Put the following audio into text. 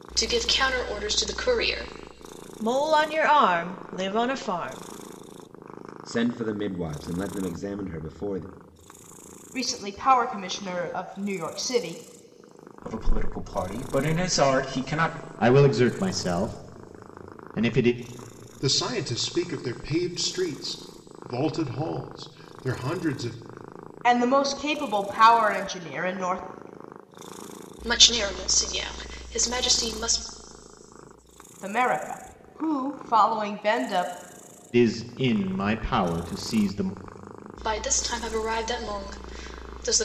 To give counter orders to the courier. Mole on your arm, live on a farm. Send for the midwives and let them examine her before them. Recently Power Commissioner of New York City. Of a political party, but in his art he cannot... I will exert myself, and if it... The scientists speak of their paved streets, vaulted halls, their hundreds of... And the most capable power engineer in North... Much nearer, Monseigneur. His Majesty must... America, who, following Benda... is in my power to seize them. By this time I've arrived at Mons.